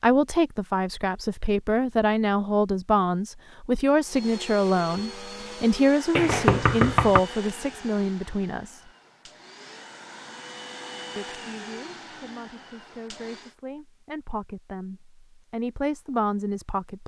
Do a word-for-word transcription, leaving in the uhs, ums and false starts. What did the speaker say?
I will take the five scraps of paper that I now hold as bonds, with your signature alone, and here is a receipt in full for the six million between us." "Excuse you," said Monte Cristo graciously, "and pocket them." And he placed the bonds in his pocket